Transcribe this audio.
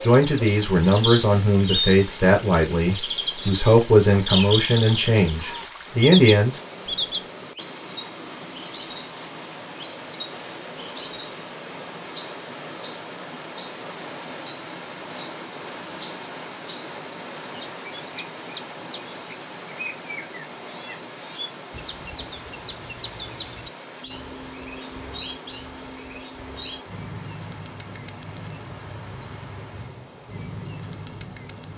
Joined to these were numbers on whom the faith sat lightly, whose hope was in commotion and change. The Indians,